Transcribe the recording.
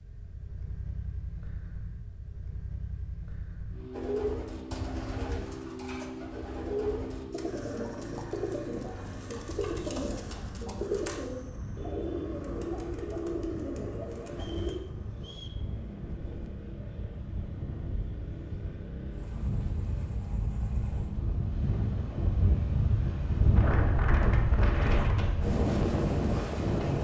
(no speech)